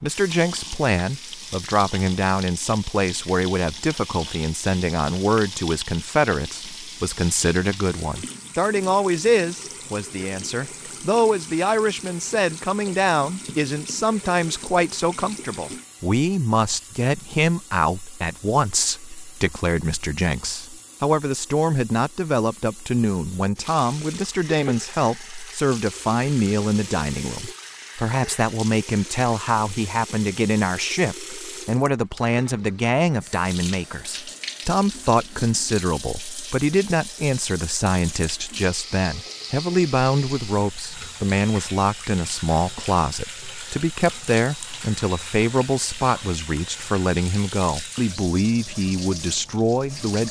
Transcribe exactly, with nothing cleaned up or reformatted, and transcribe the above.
Mister Jenks' plan of dropping him down in some place where he would have difficulty in sending on word to his Confederates was considered a good one. "Starting always is," was the answer, "though, as the Irishman said, coming down isn't sometimes quite so comfortable." "We must get him out at once," declared Mister Jenks. However, the storm had not developed up to noon when Tom, with Mister Damon's help, served a fine meal in the dining room. "Perhaps that will make him tell how he happened to get in our ship, and what are the plans of the gang of diamond makers." Tom thought considerable, but he did not answer the scientist just then. Heavily bound with ropes, the man was locked in a small closet, to be kept there until a favorable spot was reached for letting him go. "We believe he would destroy the Red